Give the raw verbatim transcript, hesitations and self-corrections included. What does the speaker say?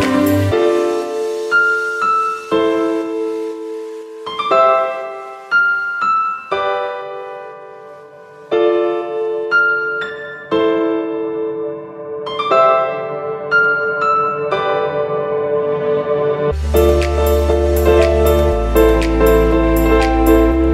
(no speech)